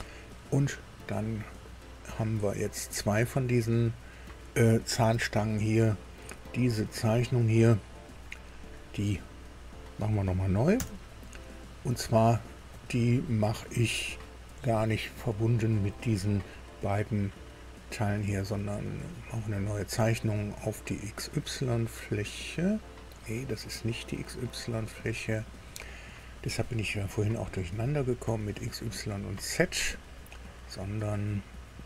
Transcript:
Und dann haben wir jetzt 2 von diesen Zahnstangen hier. Diese Zeichnung hier, die machen wir nochmal neu. Und zwar, die mache ich gar nicht verbunden mit diesen beiden Teilen hier, sondern auch eine neue Zeichnung auf die XY-Fläche. Nee, das ist nicht die XY-Fläche. Deshalb bin ich ja vorhin auch durcheinander gekommen mit XY und Z, sondern